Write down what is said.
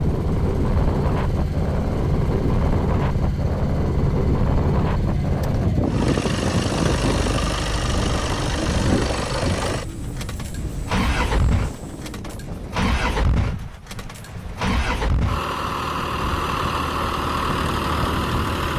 (no speech)